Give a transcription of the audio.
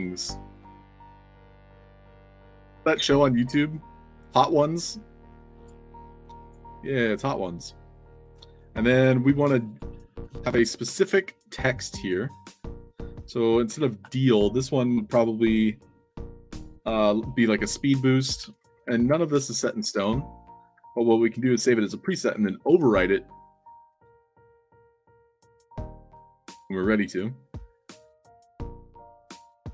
That show on YouTube, Hot Ones. Yeah, it's Hot Ones. And then we want to have a specific text here. So instead of deal, this one would probably be like a speed boost. And none of this is set in stone. But what we can do is save it as a preset and then overwrite it when we're ready to.